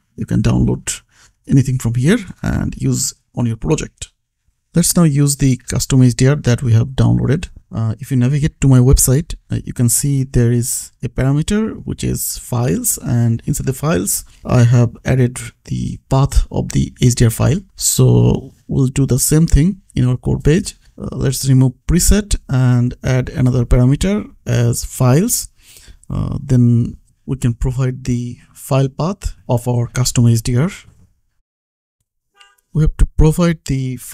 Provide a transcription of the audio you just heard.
You can download anything from here and use on your project. Let's now use the custom HDR that we have downloaded. If you navigate to my website, you can see there is a parameter which is files, and inside the files I have added the path of the HDR file. So we'll do the same thing in our code page. Let's remove preset and add another parameter as files. Then we can provide the file path of our custom HDR. We have to provide the